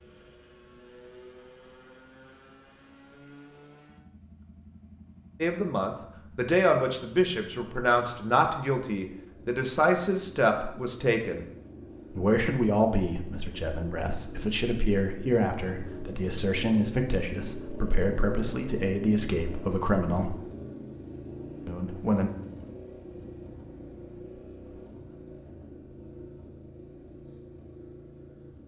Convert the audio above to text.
Day of the month, the day on which the bishops were pronounced not guilty, the decisive step was taken. Where should we all be, Mr. Chaffanbrass, if it should appear hereafter that the assertion is fictitious, prepared purposely to aid the escape of a criminal?